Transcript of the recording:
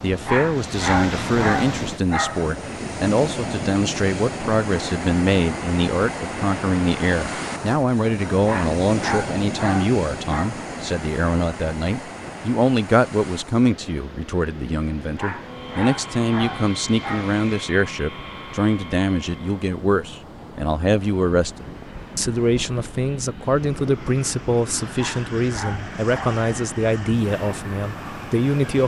The affair was designed to further interest in the sport and also to demonstrate what progress had been made in the art of conquering the air. "Now I'm ready to go on a long trip anytime you are, Tom," said the aeronaut that night. "You only got what was coming to you," retorted the young inventor. "The next time you come sneaking around this airship, trying to damage it, you'll get worse, and I'll have you arrested." Consideration of things according to the principle of sufficient reason, I recognizes the idea of man. The unity of